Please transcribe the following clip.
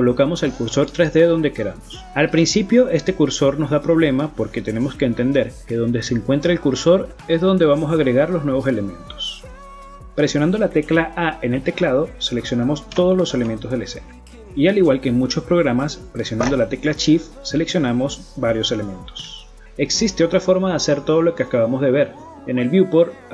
colocamos el cursor 3D donde queramos. Al principio este cursor nos da problema porque tenemos que entender que donde se encuentra el cursor es donde vamos a agregar los nuevos elementos. Presionando la tecla A en el teclado seleccionamos todos los elementos de la escena. Y al igual que en muchos programas, presionando la tecla Shift seleccionamos varios elementos. Existe otra forma de hacer todo lo que acabamos de ver. En el viewport